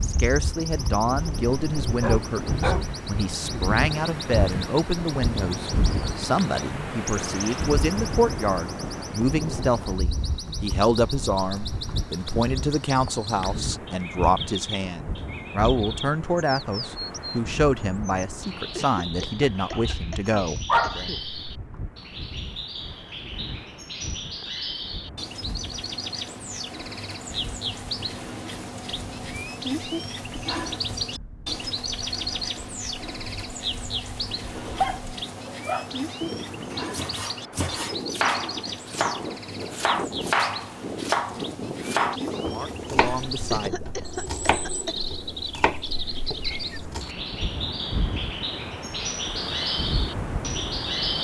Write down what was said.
Scarcely had dawn gilded his window curtains when he sprang out of bed and opened the windows. Somebody, he perceived, was in the courtyard, moving stealthily. He held up his arm, then pointed to the council house and dropped his hand. Raoul turned toward Athos, who showed him by a secret sign that he did not wish him to go. Marked along beside them.